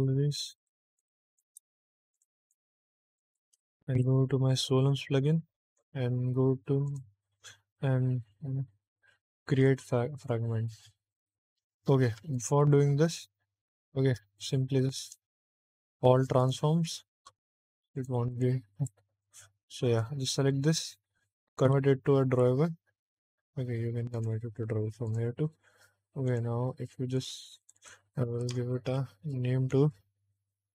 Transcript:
this. I'll go to my Solums plugin and go to and create fragment. Okay, before doing this, okay, simply just all transforms. It won't be. So yeah, just select this, convert it to a driver. Okay, you can convert it to driver from here too. Okay, now if you just I will give it a name to